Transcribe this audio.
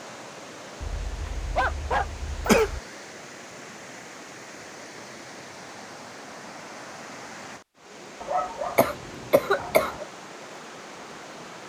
(no speech)